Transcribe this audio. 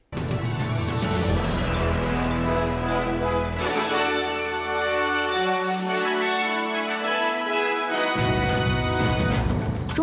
(no speech)